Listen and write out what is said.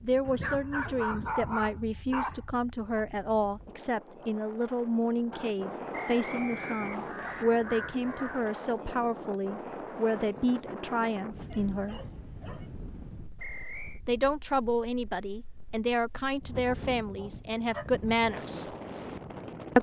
There were certain dreams that might refuse to come to her at all except in a little morning cave facing the sun, where they came to her so powerfully, where they beat a triumph in her. They don't trouble anybody, and they are kind to their families and have good manners.